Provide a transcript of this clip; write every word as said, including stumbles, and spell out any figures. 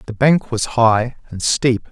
The bank was high and steep,